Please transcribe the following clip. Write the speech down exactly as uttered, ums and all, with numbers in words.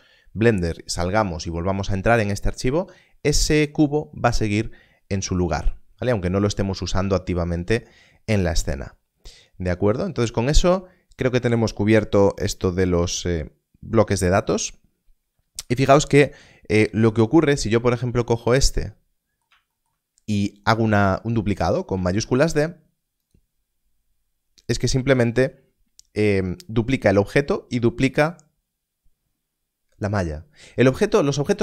Blender, salgamos y volvamos a entrar en este archivo, ese cubo va a seguir en su lugar, ¿vale? Aunque no lo estemos usando activamente en la escena. ¿De acuerdo? Entonces con eso creo que tenemos cubierto esto de los eh, bloques de datos. Y fijaos que eh, lo que ocurre si yo, por ejemplo, cojo este y hago una, un duplicado con mayúsculas D, es que simplemente eh, duplica el objeto y duplica la malla. El objeto, los objetos